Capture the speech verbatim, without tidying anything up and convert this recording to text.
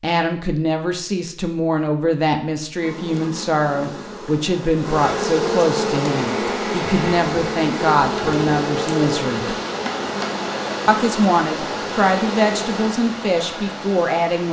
Adam could never cease to mourn over that mystery of human sorrow which had been brought so close to him. He could never thank God for another's misery. Cook is wanted. Fry the vegetables and fish before adding